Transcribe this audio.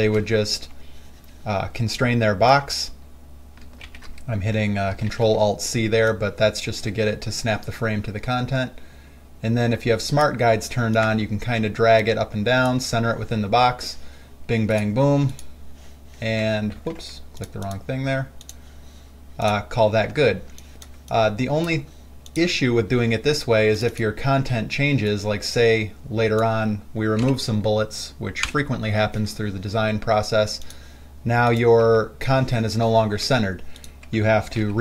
They would just constrain their box. I'm hitting Control-Alt-C there, but that's just to get it to snap the frame to the content. And then if you have smart guides turned on, you can kind of drag it up and down, center it within the box, bing, bang, boom, and whoops, click the wrong thing there. Call that good. The only issue with doing it this way is if your content changes, like say later on we remove some bullets, which frequently happens through the design process, now your content is no longer centered. You have to